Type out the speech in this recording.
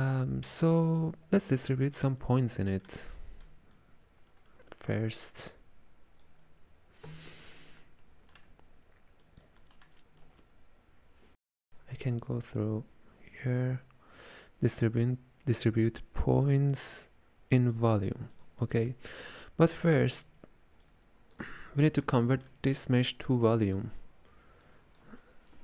So let's distribute some points in it. First, I can go through here, distribute points in volume. Okay, but first we need to convert this mesh to volume.